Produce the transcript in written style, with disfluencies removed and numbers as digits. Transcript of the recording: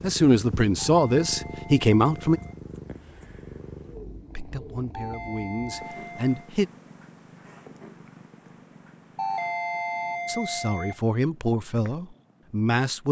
As soon as the prince saw this, he came out from it, picked up one pair of wings, and hid. So sorry for him, poor fellow. Mass